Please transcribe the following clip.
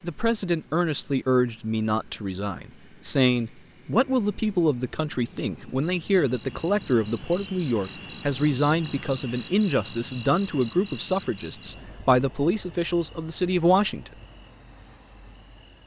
The president earnestly urged me not to resign, saying, "What will the people of the country think when they hear that the collector of the Port of New York has resigned because of an injustice done to a group of suffragists by the police officials of the city of Washington?"